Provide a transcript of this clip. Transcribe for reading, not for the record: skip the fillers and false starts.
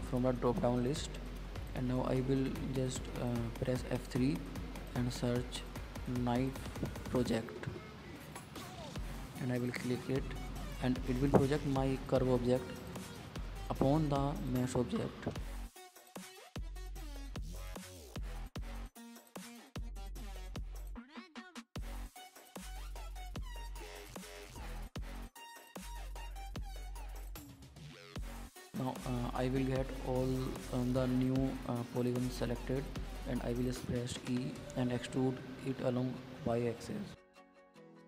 from the drop down list, and now I will just press F3 and search knife project, and I will click it, and it will project my curve object upon the mesh object. Now I will get all the new polygons selected, and I will just press E and extrude it along Y axis.